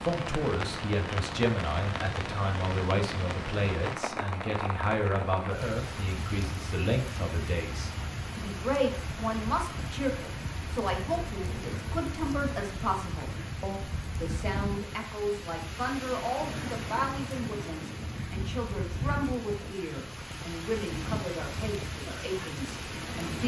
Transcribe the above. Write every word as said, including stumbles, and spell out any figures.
From Taurus, he enters Gemini at the time of the rising of the Pleiades, and getting higher above the Earth, he increases the length of the days. To be brave, one must be cheerful, so I hope you will be as good-tempered as possible. Oh, the sound echoes like thunder all through the valleys and woodlands, and children tremble with fear, and women cover their heads with their aprons, and